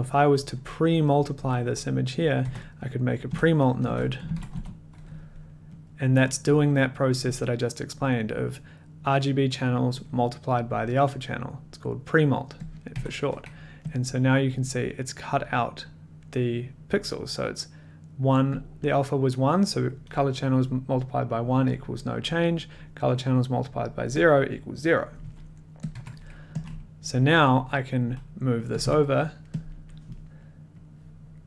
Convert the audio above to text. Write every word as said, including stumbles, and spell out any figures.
If I was to pre-multiply this image here, I could make a pre-mult node, and that's doing that process that I just explained of R G B channels multiplied by the alpha channel. It's called pre-mult for short. And so now you can see it's cut out the pixels. So it's one, the alpha was one, so color channels multiplied by one equals no change. Color channels multiplied by zero equals zero. So now I can move this over